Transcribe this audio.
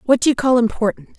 What do you call important?